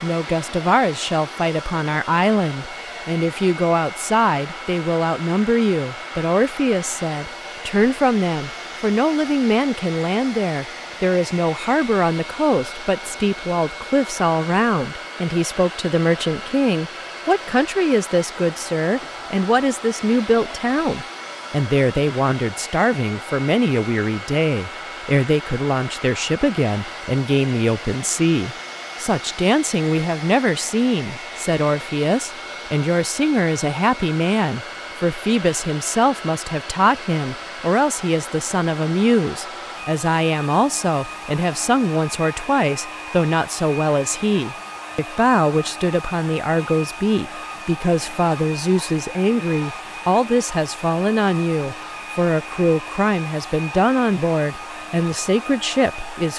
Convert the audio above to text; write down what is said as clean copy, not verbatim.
No guest of ours shall fight upon our island, and if you go outside, they will outnumber you." But Orpheus said, "Turn from them, for no living man can land there. There is no harbor on the coast, but steep-walled cliffs all round." And he spoke to the merchant king, "What country is this, good sir, and what is this new-built town?" And there they wandered starving for many a weary day, ere they could launch their ship again and gain the open sea. "Such dancing we have never seen," said Orpheus, "and your singer is a happy man, for Phoebus himself must have taught him, or else he is the son of a muse, as I am also, and have sung once or twice, though not so well as he." A vow which stood upon the Argos beat, "Because Father Zeus is angry, all this has fallen on you, for a cruel crime has been done on board, and the sacred ship is